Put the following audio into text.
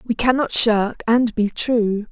We cannot shirk and be true.